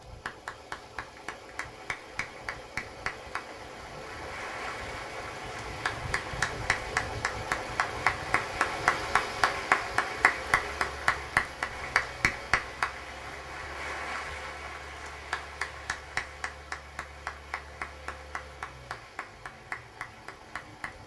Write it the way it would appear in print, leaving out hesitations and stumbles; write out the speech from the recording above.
(no speech)